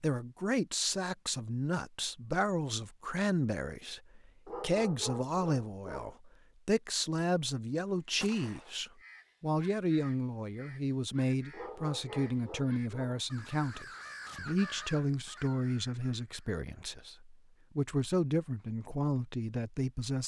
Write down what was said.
There are great sacks of nuts, barrels of cranberries, kegs of olive oil, thick slabs of yellow cheese. While yet a young lawyer, he was made prosecuting attorney of Harrison County, each telling stories of his experiences, which were so different in quality that they possess